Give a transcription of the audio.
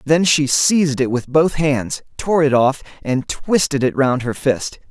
Then she seized it with both hands, tore it off, and twisted it round her fist.